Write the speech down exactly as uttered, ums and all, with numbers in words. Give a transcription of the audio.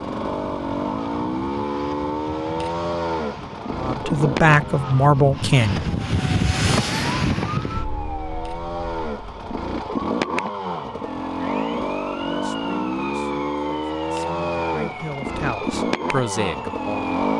uh, to the back of Marble Canyon. Great Hill of Talus. Prosaic.